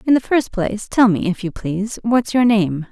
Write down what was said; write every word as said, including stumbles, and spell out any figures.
In the first place, tell me, if you please, what's your name?